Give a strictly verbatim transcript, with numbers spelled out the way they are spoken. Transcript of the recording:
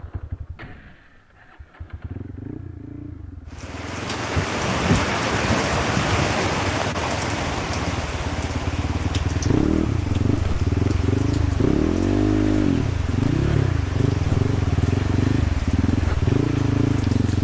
(no speech)